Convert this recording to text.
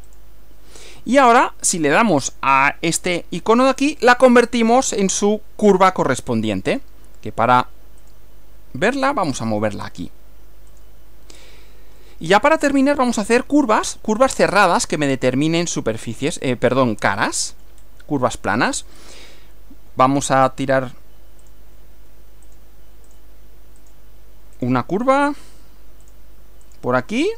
Y ahora, si le damos a este icono de aquí, la convertimos en su curva correspondiente, que para verla vamos a moverla aquí. Y ya para terminar vamos a hacer curvas cerradas que me determinen superficies, caras, curvas planas. Vamos a tirar una curva por aquí.